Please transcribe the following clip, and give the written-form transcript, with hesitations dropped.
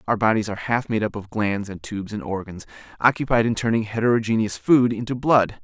Our bodies are half made up of glands and tubes and organs, occupied in turning heterogeneous food into blood.